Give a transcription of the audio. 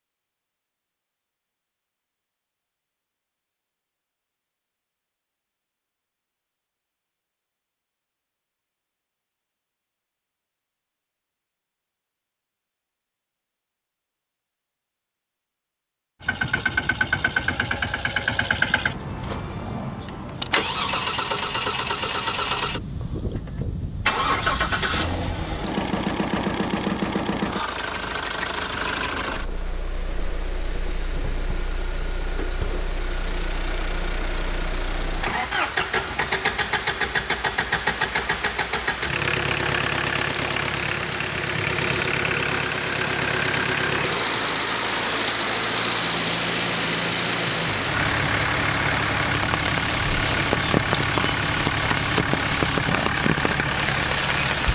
(no speech)